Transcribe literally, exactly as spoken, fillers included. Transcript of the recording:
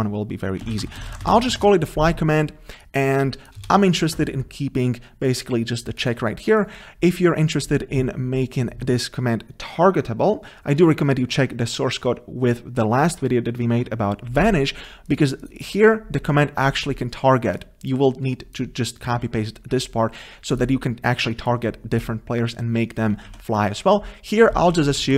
will be very easy. I'll just call it a fly command, and I'm interested in keeping basically just a check right here. If you're interested in making this command targetable, I do recommend you check the source code with the last video that we made about vanish, because here the command actually can target. You will need to just copy paste this part so that you can actually target different players and make them fly as well. Here, I'll just assume